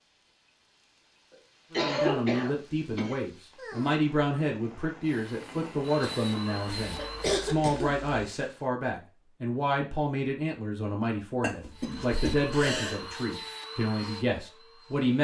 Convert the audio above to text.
Down and we lipped deep in the waves. A mighty brown head with pricked ears that flicked the water from them now and then. Small bright eyes set far back, and wide palmated antlers on a mighty forehead, like the dead branches of a tree. Can only be guessed. What he meant